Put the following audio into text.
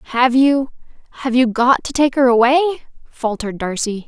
Have you got to take her away?" faltered Darcy.